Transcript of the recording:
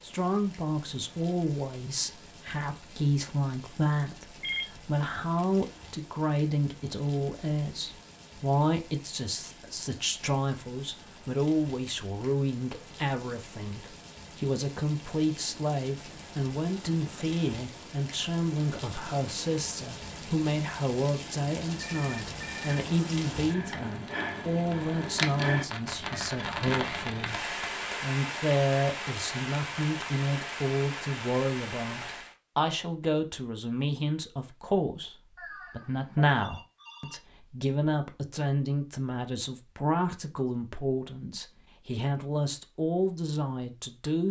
Strong boxers always have keys like that, but how degrading it all is. Why it's just such trifles, but always ruining everything. He was a complete slave, and went in fear and trembling of her sister, who made her work day and night, and even beat her. All that's nonsense, he said hopefully, and there is nothing in it all to worry about. I shall go to Razumihin's, of course, but not now. Given up attending to matters of practical importance, he had lost all desire to do